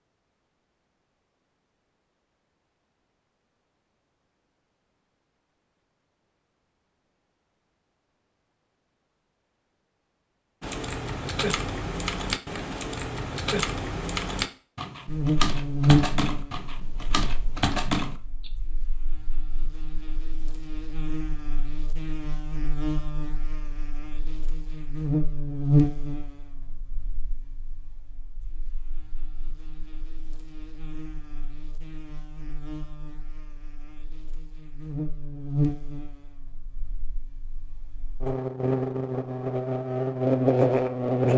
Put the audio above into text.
(no speech)